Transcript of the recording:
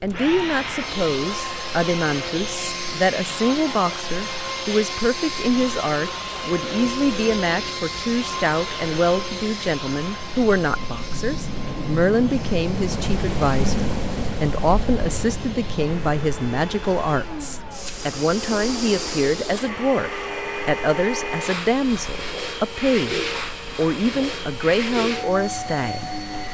And do you not suppose, Adeimantus, that a single boxer, who is perfect in his art, would easily be a match for 2 stout and well-to-do gentlemen who were not boxers? Merlin became his chief adviser, and often assisted the king by his magical arts. At one time he appeared as a dwarf, at others as a damsel, a page, or even a greyhound or a stag.